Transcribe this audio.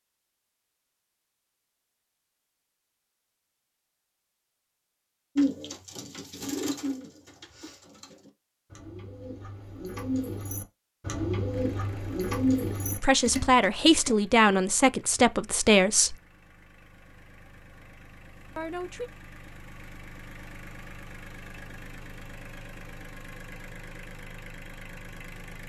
Precious clatter hastily down on the second step of the stairs.